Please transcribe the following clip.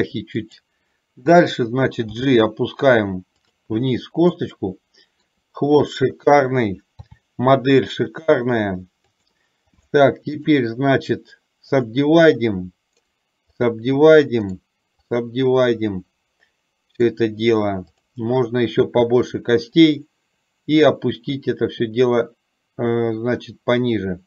И чуть дальше, значит, G опускаем вниз косточку. Хвост шикарный, модель шикарная. Так, теперь, значит, сабдивайдим. Все это дело. Можно еще побольше костей и опустить это все дело, значит, пониже.